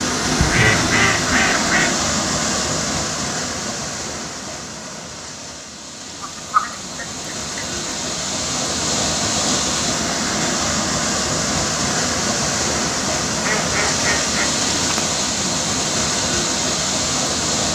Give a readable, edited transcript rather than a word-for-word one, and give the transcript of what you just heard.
(no speech)